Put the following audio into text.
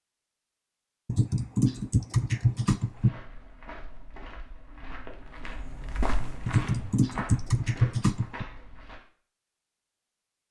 (no speech)